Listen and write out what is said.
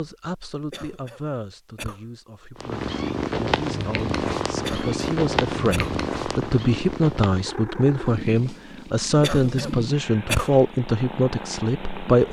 was absolutely averse to the use of hypnotism in his own case because he was afraid that to be hypnotized would mean for him a certain disposition to fall into hypnotic sleep by